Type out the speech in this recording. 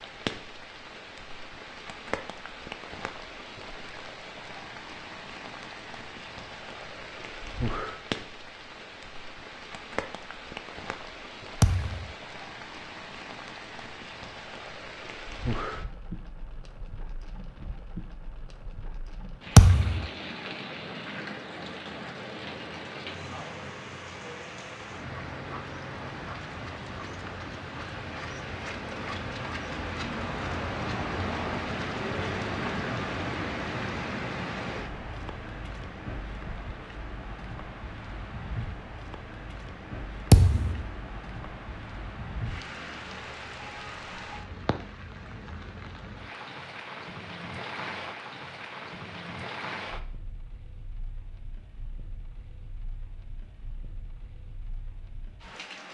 (no speech)